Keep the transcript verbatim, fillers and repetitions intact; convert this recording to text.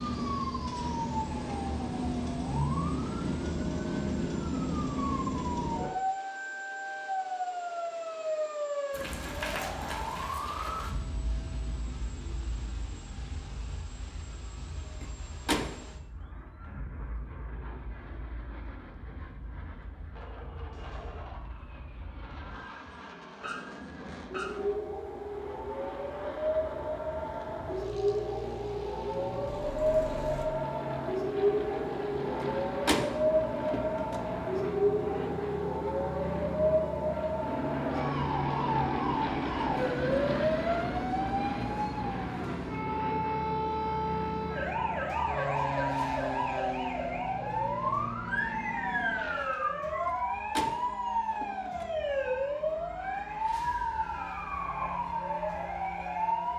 (no speech)